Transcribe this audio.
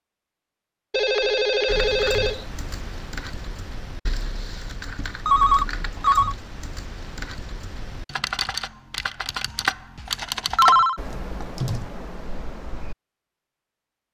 (no speech)